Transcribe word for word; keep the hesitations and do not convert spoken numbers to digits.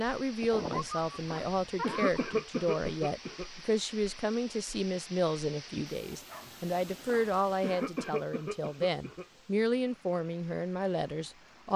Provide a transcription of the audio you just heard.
not revealed myself and my altered character to Dora yet, because she was coming to see Miss Mills in a few days, and I deferred all I had to tell her until then, merely informing her in my letters